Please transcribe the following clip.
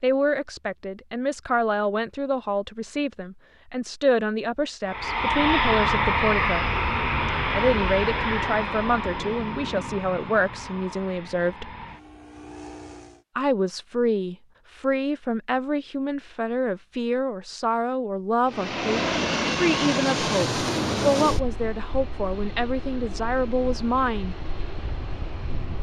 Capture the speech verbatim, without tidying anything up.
They were expected, and Miss Carlyle went through the hall to receive them, and stood on the upper steps between the pillars of the portico. At any rate, it can be tried for a month or two, and we shall see how it works, he musingly observed. I was free, free from every human fetter of fear or sorrow or love or hate, free even of hope. For what was there to hope for when everything desirable was mine?